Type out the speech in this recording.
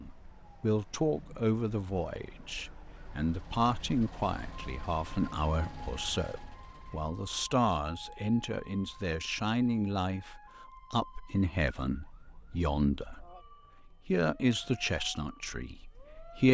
We'll talk over the voyage and the parting quietly 30 minutes or so, while the stars enter into their shining life up in heaven yonder. Here is the chestnut tree. Here